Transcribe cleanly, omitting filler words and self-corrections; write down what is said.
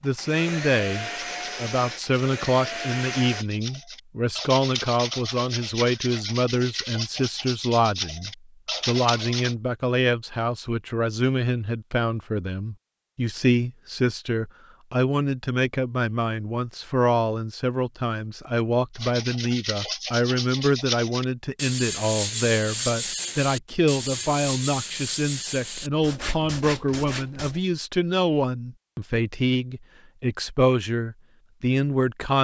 The same day, about 7 o'clock in the evening, Raskolnikov was on his way to his mother's and sister's lodging, the lodging in Bakaleyev's house which Razumihin had found for them. "You see, sister, I wanted to make up my mind once for all, and several times I walked by the Neva. I remember that I wanted to end it all there, but that I killed a vile noxious insect, an old pawnbroker woman, of use to no one." Fatigue, exposure, the inward conflict